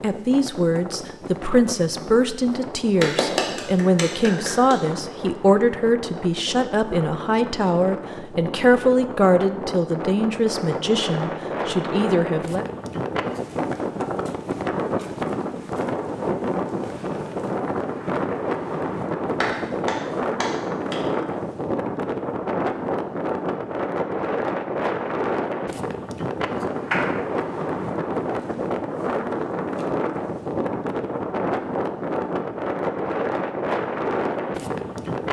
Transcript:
At these words, the princess burst into tears, and when the king saw this, he ordered her to be shut up in a high tower and carefully guarded till the dangerous magician should either have let